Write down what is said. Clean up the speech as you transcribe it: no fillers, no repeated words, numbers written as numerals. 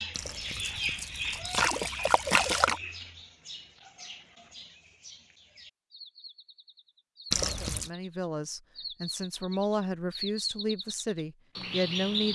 Many villas, and since Romola had refused to leave the city, he had no need